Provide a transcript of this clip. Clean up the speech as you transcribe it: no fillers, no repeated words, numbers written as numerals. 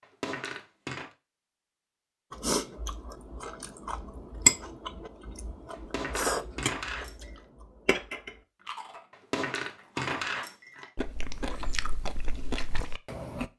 (no speech)